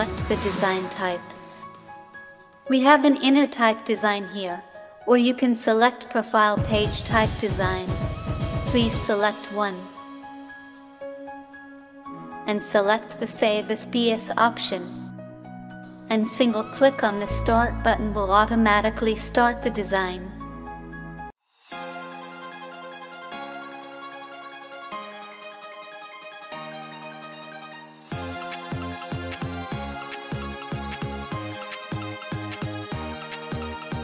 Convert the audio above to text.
Select the design type. We have an inner type design here, or you can select profile page type design. Please select one. And select the Save as PS option. And single click on the Start button will automatically start the design.